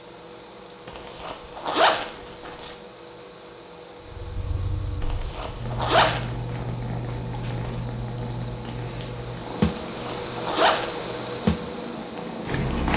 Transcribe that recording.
(no speech)